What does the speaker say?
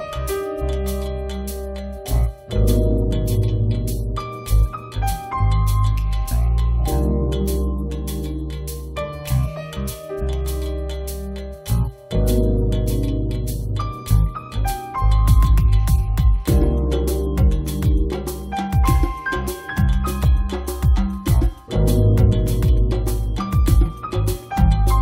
(no speech)